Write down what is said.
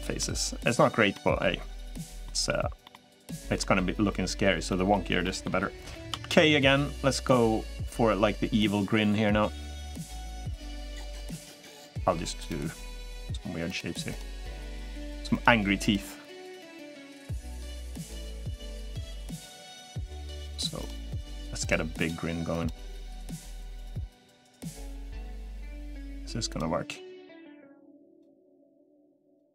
faces. It's not great, but hey, it's gonna be looking scary, so the wonkier this, the better. Okay, again, let's go for like the evil grin here now. I'll just do some weird shapes here. Some angry teeth. So let's get a big grin going. Is this gonna work?